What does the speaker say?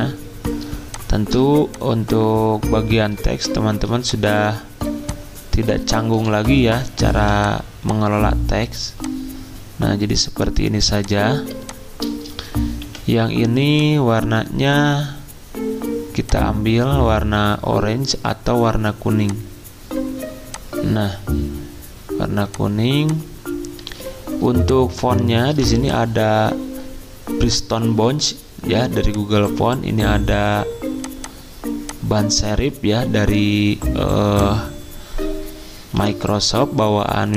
Tentu untuk bagian teks teman-teman sudah tidak canggung lagi ya cara mengelola teks. Nah, jadi seperti ini saja. Yang ini warnanya kita ambil warna orange atau warna kuning. Nah, warna kuning. Untuk fontnya di sini ada Bristol Bones ya dari Google Font. Ini ada sans serif ya dari Microsoft bawaan